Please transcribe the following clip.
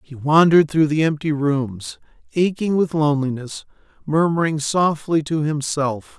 He wandered through the empty rooms, aching with loneliness, murmuring softly to himself,